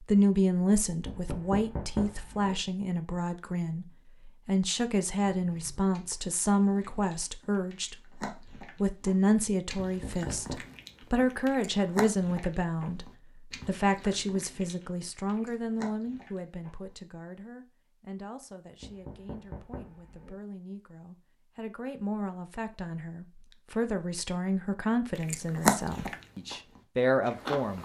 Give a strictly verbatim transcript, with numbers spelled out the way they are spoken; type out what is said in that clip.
The Nubian listened with white teeth flashing in a broad grin, and shook his head in response to some request urged with denunciatory fist. But her courage had risen with a bound. The fact that she was physically stronger than the woman who had been put to guard her, and also that she had gained her point with the burly Negro, had a great moral effect on her, further restoring her confidence in herself. Each fair of form,